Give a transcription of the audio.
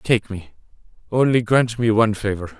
Take me. Only grant me one favor.